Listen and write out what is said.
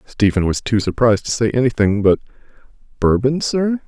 Stephen was too surprised to say anything but, "Bourbon, sir?"